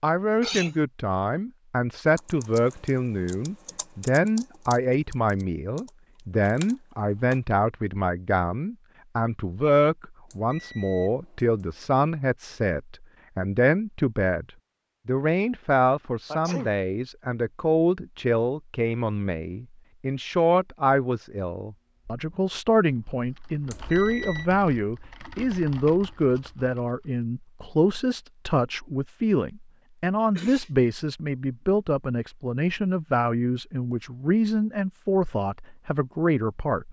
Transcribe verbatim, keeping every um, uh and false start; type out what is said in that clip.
I wrote in good time and set to work till noon. Then I ate my meal. Then I went out with my gun, and to work once more till the sun had set, and then to bed. The rain fell for some days, and a cold chill came on May. In short, I was ill. Logical starting point in the theory of value is in those goods that are in closest touch with feeling, and on this basis may be built up an explanation of values in which reason and forethought have a greater part.